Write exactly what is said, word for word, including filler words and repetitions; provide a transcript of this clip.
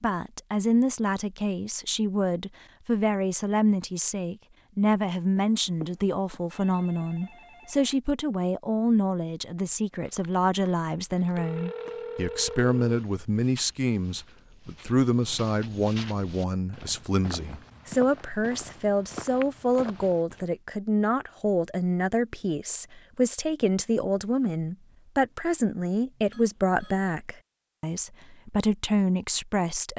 But as in this latter case she would, for very solemnity's sake, never have mentioned the awful phenomenon, so she put away all knowledge of the secrets of larger lives than her own. He experimented with many schemes, but threw them aside one by one as flimsy. So a purse filled so full of gold that it could not hold another piece was taken to the old woman, but presently it was brought back. But her tone expressed